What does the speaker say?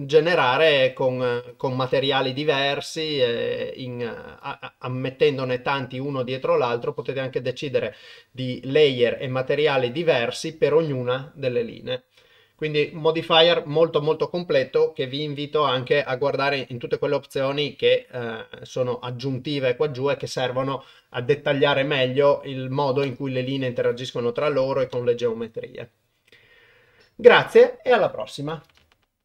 generare con materiali diversi, ammettendone tanti uno dietro l'altro. Potete anche decidere di layer e materiali diversi per ognuna delle linee. Quindi modifier molto molto completo, che vi invito anche a guardare in tutte quelle opzioni che sono aggiuntive qua giù e che servono a dettagliare meglio il modo in cui le linee interagiscono tra loro e con le geometrie. Grazie e alla prossima!